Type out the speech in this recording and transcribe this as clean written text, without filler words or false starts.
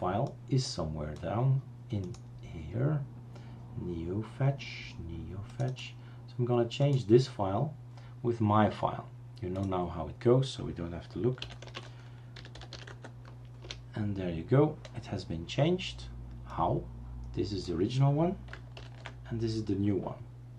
file is somewhere down in here. NeoFetch. So I'm going to change this file with my file. You know now how it goes, so we don't have to look. And there you go. It has been changed. How? This is the original one, and this is the new one.